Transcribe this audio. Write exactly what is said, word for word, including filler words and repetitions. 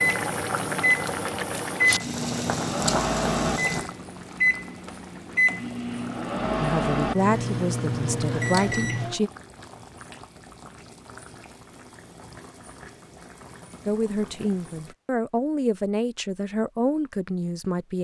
How very glad he was that instead of writing, she go with her to England. They were only of a nature that her own good news might be